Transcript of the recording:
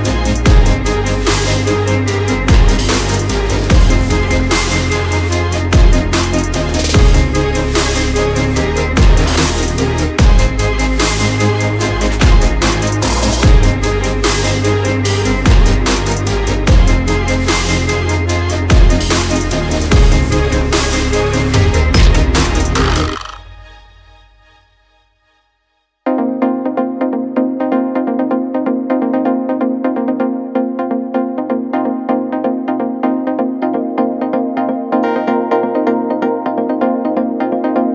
(no speech)